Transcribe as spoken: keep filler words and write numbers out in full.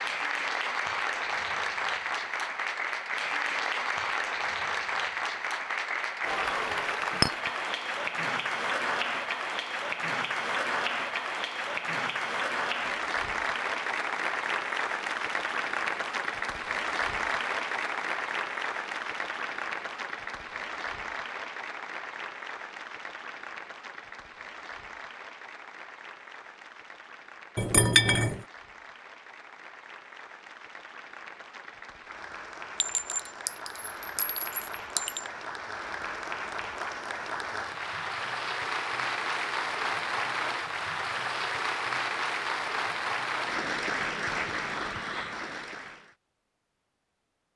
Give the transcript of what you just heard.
(no speech)